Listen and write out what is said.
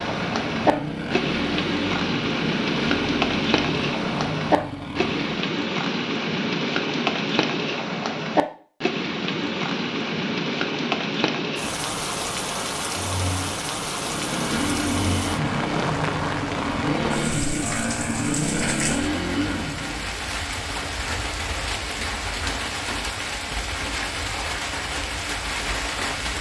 (no speech)